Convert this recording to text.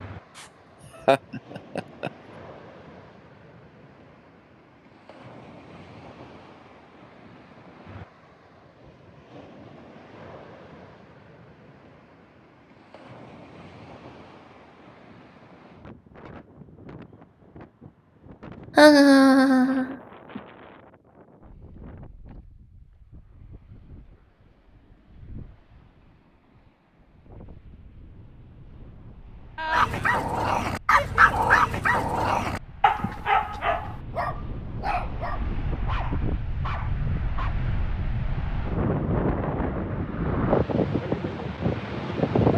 (no speech)